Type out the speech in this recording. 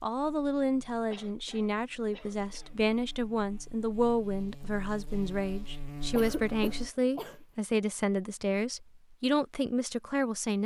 All the little intelligence she naturally possessed vanished at once in the whirlwind of her husband's rage. She whispered anxiously as they descended the stairs. "You don't think Mr. Clare will say no?"